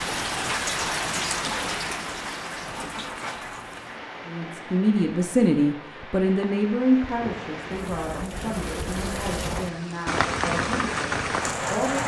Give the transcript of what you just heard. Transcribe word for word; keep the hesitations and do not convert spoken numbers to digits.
in its immediate vicinity, but in the neighboring parishes they brought and covered it in the light of their now all